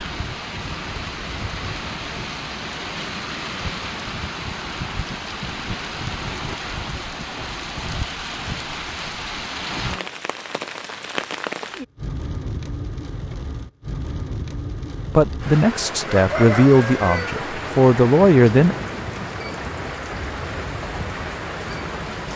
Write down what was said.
But the next step revealed the object, for the lawyer then